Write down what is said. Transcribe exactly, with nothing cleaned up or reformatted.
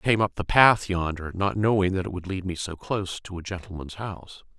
came up the path yonder, not knowing that it would lead me so close to a gentleman's house.